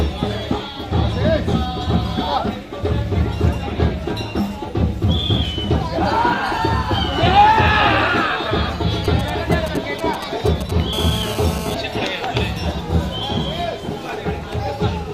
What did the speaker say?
(no speech)